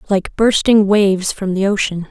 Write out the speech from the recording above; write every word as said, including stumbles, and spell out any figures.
like bursting waves from the ocean.